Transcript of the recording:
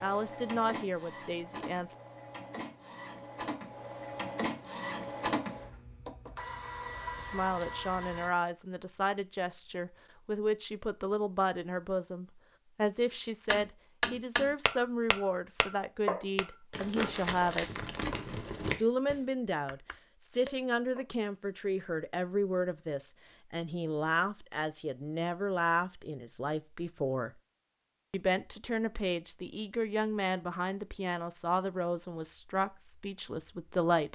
Alice did not hear what Daisy answered. The smile that shone in her eyes and the decided gesture with which she put the little bud in her bosom, as if she said, "He deserves some reward for that good deed, and he shall have it." Suleiman bin Daud, sitting under the camphor tree, heard every word of this, and he laughed as he had never laughed in his life before. He bent to turn a page. The eager young man behind the piano saw the rose and was struck speechless with delight.